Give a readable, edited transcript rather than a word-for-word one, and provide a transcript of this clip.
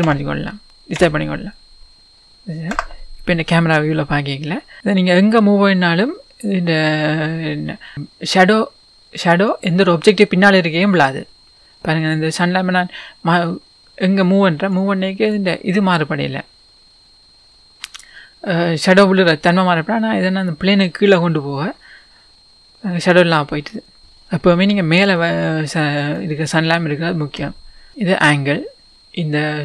பண்ணிக்கொள்ளலாம், decide பண்ணிக்கொள்ளலாம். இப்போ இந்த camera வியூவில் பார்க்கல இதை நீங்கள் எங்கே மூவ் ஆகினாலும் இந்த ஷேடோ எந்த ஒரு ஒப்ஜெக்டிவ் பின்னால் இருக்கேன் விழாது. பாருங்கள் இந்த சன்லாமல் நான் எங்கே மூவ் பண்ணேக்கே இந்த இது மாறுபடையில் ஷேடோ விழுற தன்மை மாறுபடா. நான் இதை நான் அந்த பிளேனுக்கு கீழே கொண்டு போக ஷேடோலாம் போயிட்டுது. எப்போவுமே நீங்கள் மேலே இருக்க சன்லாம் இருக்கிறது முக்கியம். இது ஆங்கிள். இந்த